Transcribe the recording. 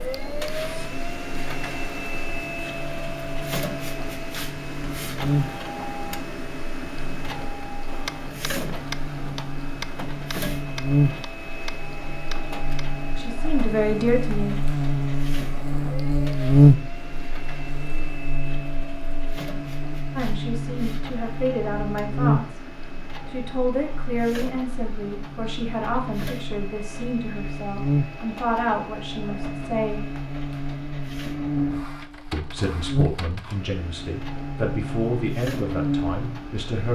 She seemed very dear to you. And she seemed to have faded out of my thoughts. She told it clearly and simply, for she had often pictured this scene to herself and thought out what she must say. Said Miss Portman ingenuously, that before the end of that time, Mr.